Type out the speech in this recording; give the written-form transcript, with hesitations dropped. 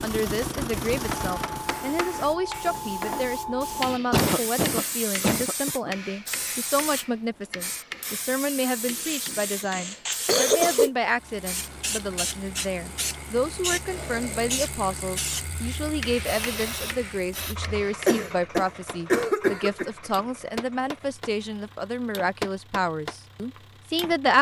Under this is the grave itself, and it has always struck me that there is no small amount of poetical feeling in this simple ending to so much magnificence. The sermon may have been preached by design, or it may have been by accident, but the lesson is there. Those who were confirmed by the apostles usually gave evidence of the grace which they received by prophecy, the gift of tongues, and the manifestation of other miraculous powers. Seeing that the